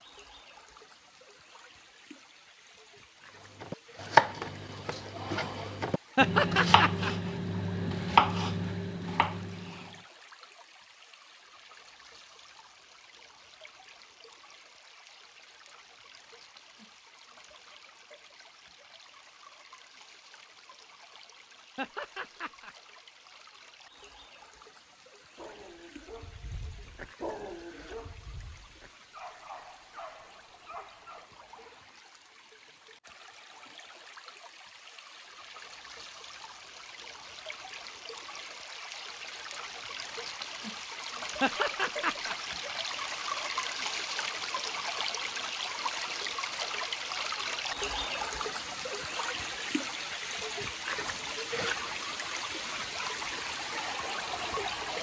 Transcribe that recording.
(no speech)